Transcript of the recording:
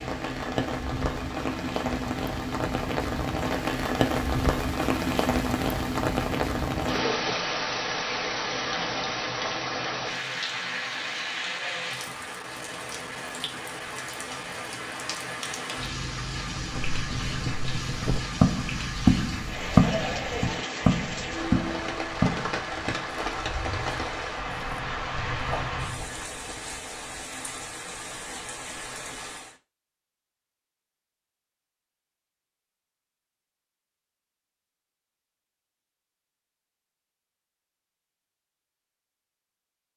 (no speech)